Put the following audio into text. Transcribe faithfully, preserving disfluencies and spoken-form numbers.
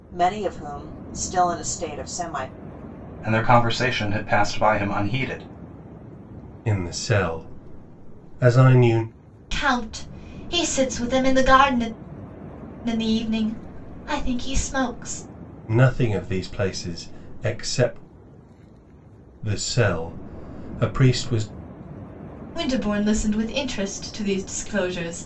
many of whom still in a state of semi... And their conversation had passed by him unheeded. In the cell, as I knew... Count, he sits with them in the garden in the evening. I think he smokes. Nothing of these places, except the cell. A priest was... Winterbourne listened with interest to these disclosures.